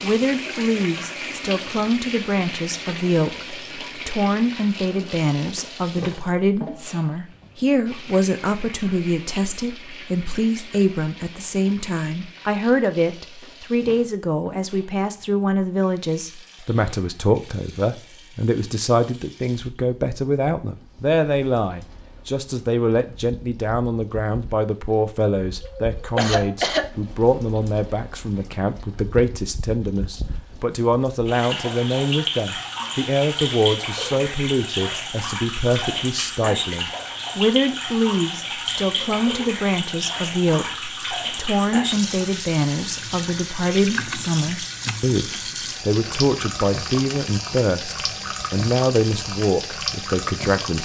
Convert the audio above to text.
Withered leaves still clung to the branches of the oak, torn and faded banners of the departed summer. Here was an opportunity to test it and please Abram at the same time. I heard of it 3 days ago as we passed through one of the villages. The matter was talked over, and it was decided that things would go better without them. There they lie, just as they were let gently down on the ground by the poor fellows, their comrades, who brought them on their backs from the camp with the greatest tenderness, but who are not allowed to remain with them. The air of the wards was so polluted as to be perfectly stifling. Withered leaves still clung to the branches of the oak, torn and faded banners of the departed summer. Boots, they were tortured by fever and thirst, and now they must walk, if they could drag themselves